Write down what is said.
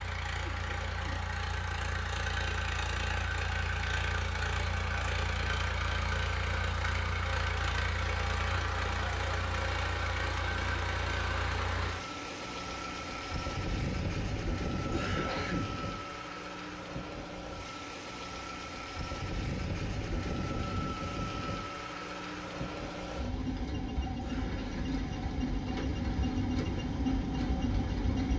(no speech)